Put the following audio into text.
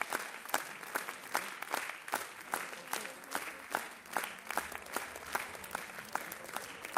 (no speech)